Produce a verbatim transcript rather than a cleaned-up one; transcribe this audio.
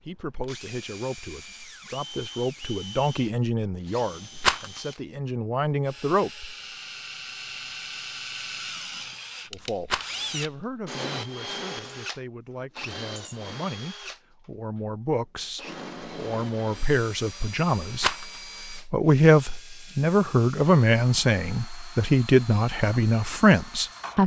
He proposed to hitch a rope to it, drop this rope to a donkey engine in the yard, and set the engine winding up the rope. Will fall. We have heard of men who asserted that they would like to have more money, or more books, or more pairs of pajamas, but we have never heard of a man saying that he did not have enough friends.